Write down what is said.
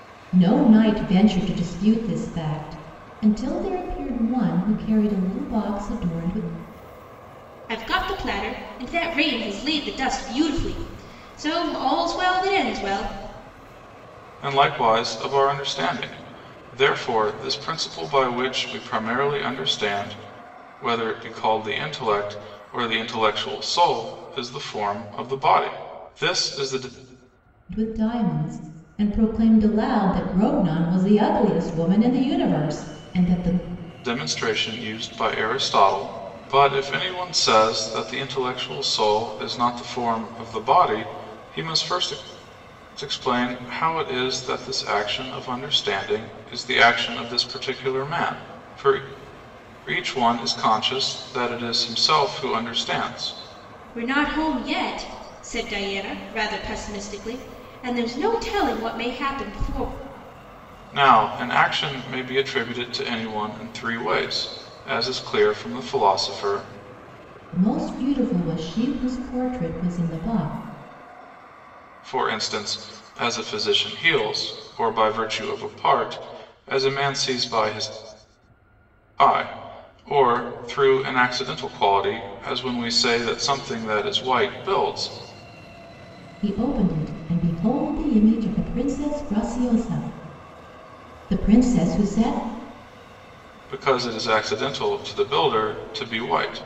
No knight ventured to dispute this fact, until there appeared one who carried a little box adorned with... I've got the platter, and that rain has laid the dust beautifully, so all's well that ends well. And likewise of our understanding. Therefore, this principle by which we primarily understand, whether it be called the intellect or the intellectual soul, is the form of the body. This is the... with diamonds, and proclaimed aloud that Grognon was the ugliest woman in the universe, and that the... demonstration used by Aristotle. But if anyone says that the intellectual soul is not the form of the body, he must first explain how it is that this action of understanding is the action of this particular man. For each one is conscious that it is himself who understands. We're not home yet, said Diana, rather pessimistically, and there's no telling what may happen before. Now, an action may be attributed to anyone in 3 ways, as is clear from the philosopher. Most beautiful was she whose portrait was in the box. For instance, as a physician heals, or by virtue of a part, as a man sees by his eye, or through an accidental quality, as when we say that something that is white builds. He opened it, and behold the image of the Princess Graciosa, the princess who said, because it is accidental to the builder to be white.